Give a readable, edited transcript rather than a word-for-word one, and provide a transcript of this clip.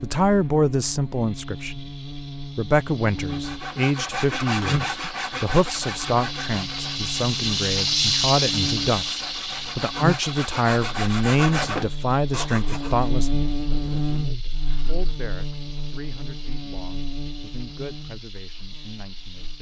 The tire bore this simple inscription: Rebecca Winters, aged 50 years. The hoofs of stock tramps who sunk in graves and trod it into dust, but the arch of the tire remained to defy the strength of thoughtlessness. Old barracks, 300 feet long, was in good preservation in 1906.